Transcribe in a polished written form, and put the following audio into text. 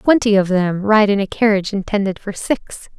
20 of them ride in a carriage intended for 6.